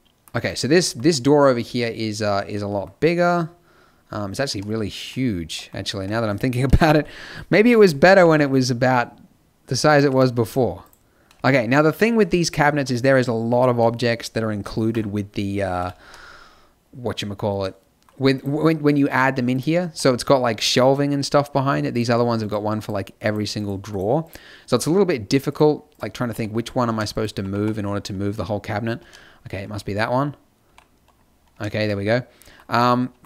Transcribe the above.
Okay, so this door over here is a lot bigger. It's actually really huge, actually, now that I'm thinking about it. Maybe it was better when it was about the size it was before. Okay, now the thing with these cabinets is there is a lot of objects that are included with the, whatchamacallit, when you add them in here. So it's got like shelving and stuff behind it. These other ones have got one for like every single drawer. So it's a little bit difficult, like trying to think which one am I supposed to move in order to move the whole cabinet. Okay, it must be that one. Okay, there we go.